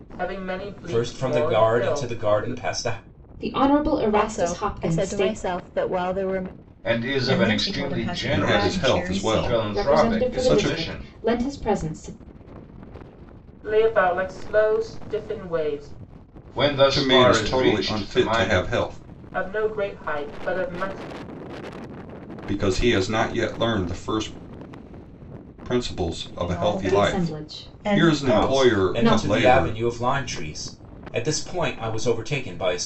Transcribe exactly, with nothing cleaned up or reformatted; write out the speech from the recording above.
Having many First from the guard into the garden past the... The Honourable Erastus also, Hopkins I said to myself that while there were... And is of an extremely generous health as well. Philanthropic disposition. Lent his presence to... Lay about like slow, stiffened waves. When thus far man is totally unfit to have health. Of no great height, but of much... Because he has not yet learned the first principles of a healthy life. Here is an employer and into the avenue of lime trees. At this point, I was overtaken by a